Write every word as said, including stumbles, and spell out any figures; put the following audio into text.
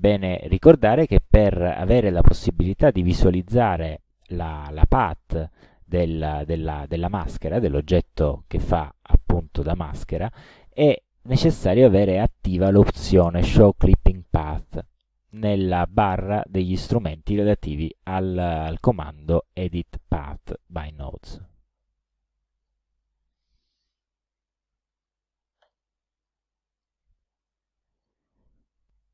Bene ricordare che per avere la possibilità di visualizzare la, la path del, della, della maschera, dell'oggetto che fa appunto da maschera, è necessario avere attiva l'opzione Show Clipping Path nella barra degli strumenti relativi al, al comando Edit Path by Nodes.